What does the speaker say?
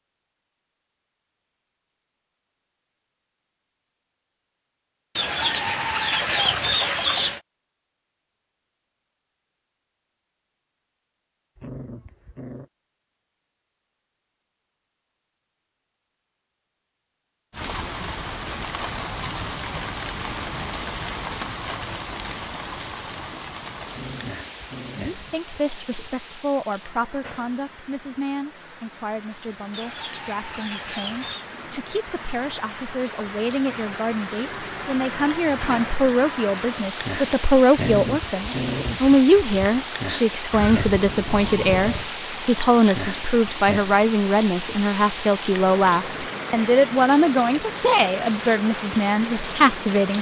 "You think this respectful or proper conduct, Mrs. Mann?" inquired Mr. Bumble, grasping his cane. "To keep the parish officers awaiting at your garden gate, when they come here upon parochial business with the parochial orphans?" "Only you here!" she exclaimed with a disappointed air, whose hollowness was proved by her rising redness and her half-guilty low laugh. "And did it what I'm a-going to say," observed Mrs. Mann, with captivating